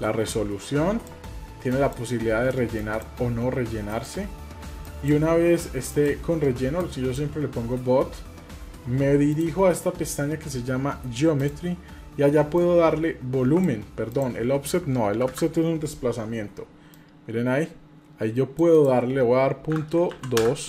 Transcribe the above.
la resolución, tiene la posibilidad de rellenar o no rellenarse, y una vez esté con relleno, si yo siempre le pongo bot, me dirijo a esta pestaña que se llama Geometry y allá puedo darle volumen, perdón, el offset no, el offset es un desplazamiento. Miren ahí yo puedo darle, voy a dar .2